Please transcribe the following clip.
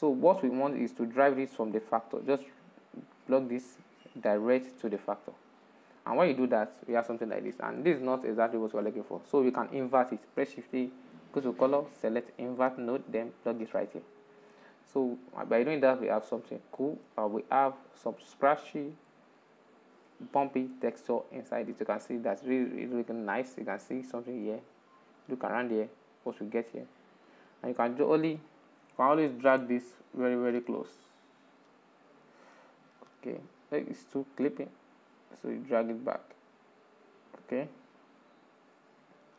So what we want is to drive this from the factor. Just plug this direct to the factor. And when you do that, we have something like this. And this is not exactly what we're looking for. So we can invert it. Press Shift A, go to color, select invert node, then plug it right here. So by doing that, we have something cool. We have some scratchy, bumpy texture inside it. You can see that's really looking nice. You can see something here. Look around here, what we get here. And you can always drag this very, very close. Okay, it's too clipping, so you drag it back. Okay,